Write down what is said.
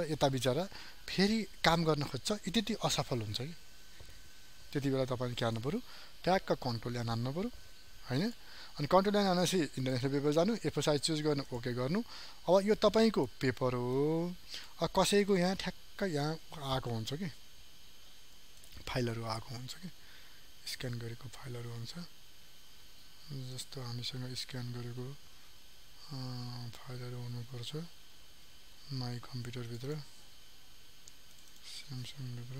यता बिचरा फेरि काम गर्न खोज्छ यति असफल हुन्छ कि त्यति बेला तपाईले के गर्नु पर्यो ट्याक्क कन्ट्रोल एन हान्नु पर्यो हैन अनि कन्ट्रोल एन हानेपछि इन्टरनेसनल पेपर जानु एफओ साइज चुज गर्नु ओके गर्नु अब यो तपाईको पेपर हो कसैको यहाँ ठ्याक्क यहाँ आएको हुन्छ कि फाइलहरु आएको हुन्छ कि स्क्यान गरेको फाइलहरु हुन्छ जस्तो हामीसँग स्क्यान गरेको फाइलहरु हुनु पर्छ माई कम्प्युटर भित्र स्यामसङ भित्र